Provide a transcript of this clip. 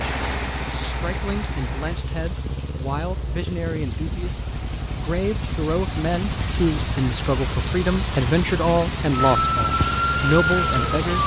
Strikelings and blenched heads, wild, visionary enthusiasts, brave, heroic men who, in the struggle for freedom, had ventured all and lost all, nobles and beggars,